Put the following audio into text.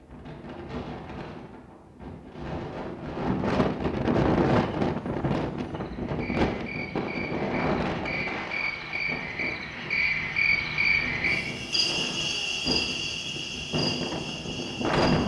(no speech)